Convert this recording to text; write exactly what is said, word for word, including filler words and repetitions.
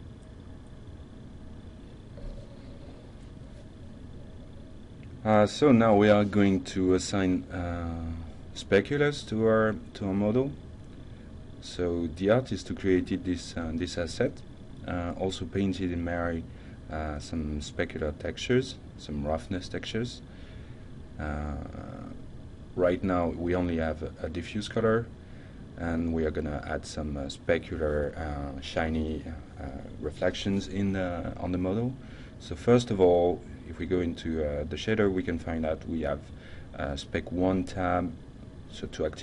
Uh, so now we are going to assign uh, speculators to our to our model. So the artist who created this uh, this asset uh, also painted in Mari uh, some specular textures, some roughness textures. Uh, right now we only have a, a diffuse color, and we are gonna add some uh, specular uh, shiny uh, reflections in the, on the model. So first of all, if we go into uh, the shader, we can find out we have uh, spec one tab, so to activate